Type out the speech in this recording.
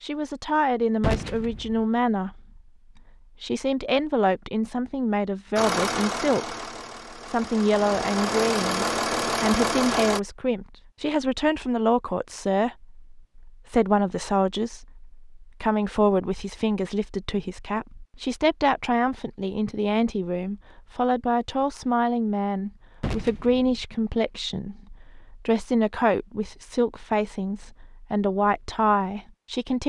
She was attired in the most original manner. She seemed enveloped in something made of velvet and silk, something yellow and green, and her thin hair was crimped. "She has returned from the law courts, sir," said one of the soldiers, coming forward with his fingers lifted to his cap. She stepped out triumphantly into the ante-room, followed by a tall smiling man with a greenish complexion, dressed in a coat with silk facings and a white tie. She continued